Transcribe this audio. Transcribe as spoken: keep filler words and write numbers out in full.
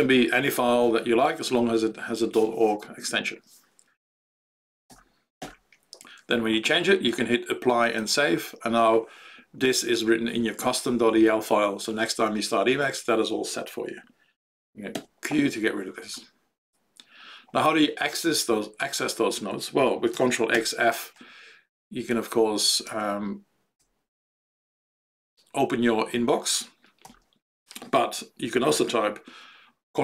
can be any file that you like as long as it has a .org extension. Then when you change it, you can hit apply and save, and now this is written in your custom.el file. So next time you start Emacs, that is all set for you. You get Q to get rid of this. Now, how do you access those access those nodes? Well, with Control X F, you can of course um, open your inbox, but you can also type